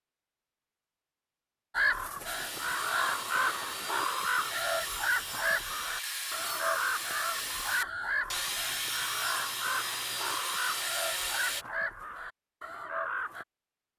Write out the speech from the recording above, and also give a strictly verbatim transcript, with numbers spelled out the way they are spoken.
(no speech)